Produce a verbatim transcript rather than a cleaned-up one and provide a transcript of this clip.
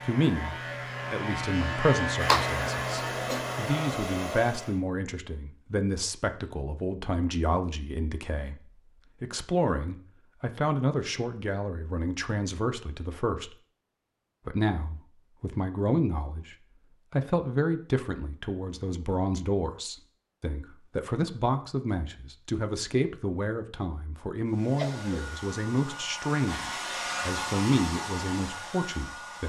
To me, at least in my present circumstances, these would be vastly more interesting than this spectacle of old-time geology in decay. Exploring, I found another short gallery running transversely to the first. But now, with my growing knowledge, I felt very differently towards those bronze doors. Think that for this box of matches to have escaped the wear of time for immemorial years was a most strange, as for me it was a most fortunate